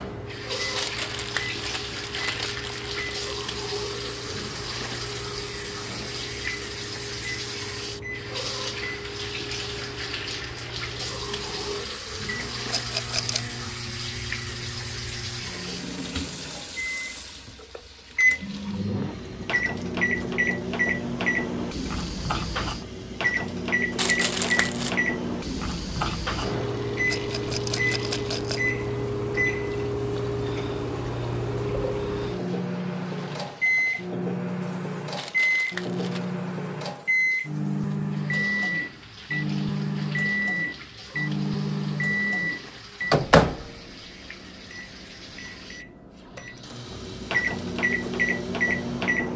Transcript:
(no speech)